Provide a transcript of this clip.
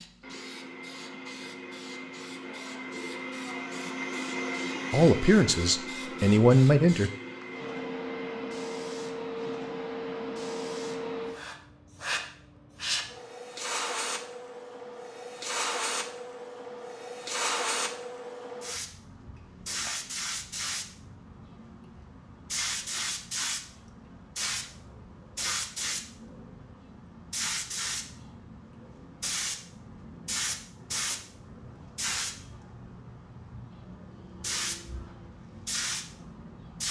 All appearances, anyone might enter.